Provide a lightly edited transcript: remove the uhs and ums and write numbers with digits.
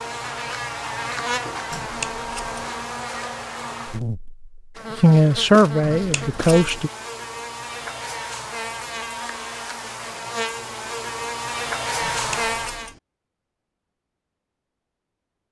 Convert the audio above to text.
Making a survey of the coast.